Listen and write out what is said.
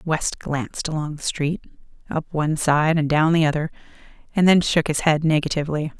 West glanced along the street, up one side and down the other, and then shook his head negatively.